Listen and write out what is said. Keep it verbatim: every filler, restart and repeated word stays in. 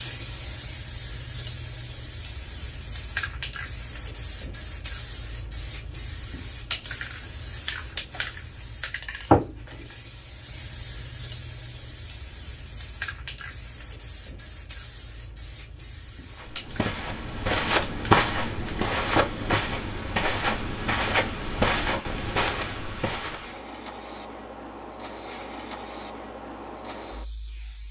(no speech)